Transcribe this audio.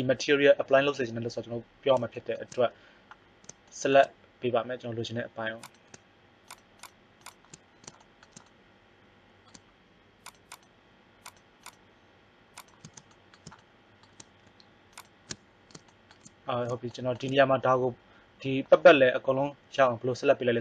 material apply လုပ်စေချင်တယ်လို့ဆိုတော့ကျွန်တော်ပြောမှာဖြစ်တဲ့အတွက် select ပေးပါမယ်ကျွန်တော်လိုချင်တဲ့အပိုင်းအောင်ဟုတ်ပြီကျွန်တော်ဒီနေရာမှာဒါကိုဒီပတ်ပတ်လဲအကုန်လုံးရအောင်ဘယ်လို select ပေးလိုက်လဲ